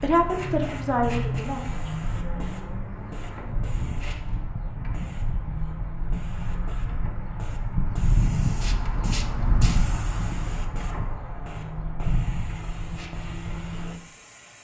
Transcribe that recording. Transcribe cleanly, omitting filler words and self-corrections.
It happens that it was already left.